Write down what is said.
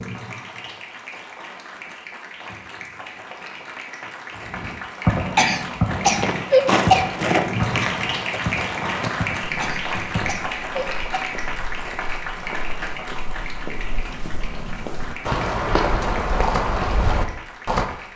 (no speech)